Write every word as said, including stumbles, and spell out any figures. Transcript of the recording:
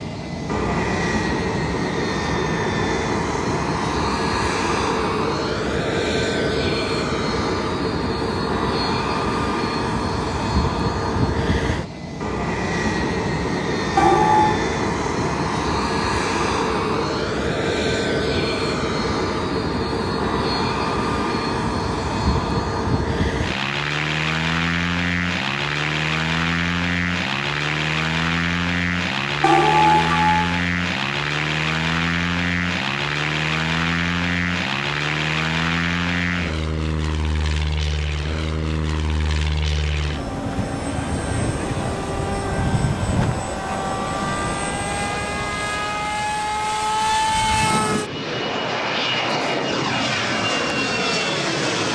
(no speech)